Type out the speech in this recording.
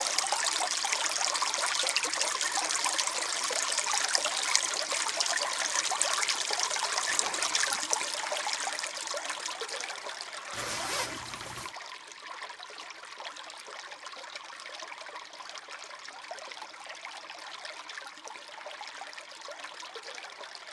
(no speech)